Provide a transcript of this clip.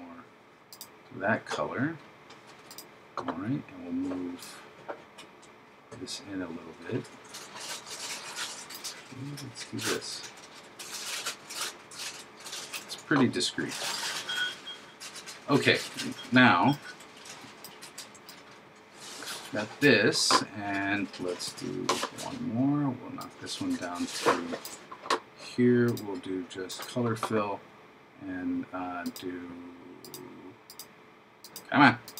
that color. Alright, and we'll move this in a little bit. Let's do this. It's pretty discreet. Okay, now got this, and let's do one more. We'll knock this one down to here. We'll do just color fill and do, come on,